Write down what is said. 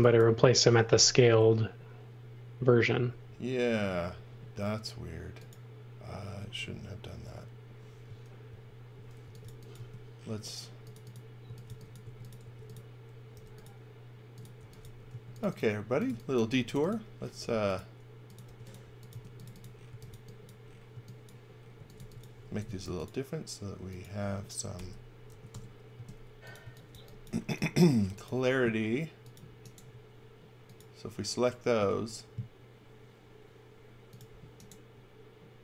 But it replaced him at the scaled version. Yeah, that's weird. I shouldn't have done that. Let's... Okay, everybody, little detour. Let's make these a little different so that we have some clarity. So if we select those,